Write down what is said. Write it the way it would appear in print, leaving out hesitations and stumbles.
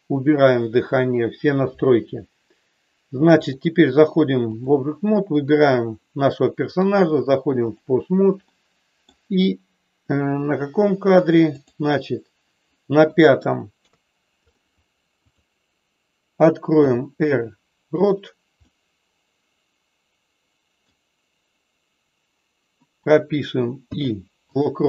убираем дыхание, все настройки. Значит, теперь заходим в Object Mode, выбираем нашего персонажа, заходим в Pose Mode. И на каком кадре? Значит, на 5-м. Откроем R-Rot. Прописываем и Lock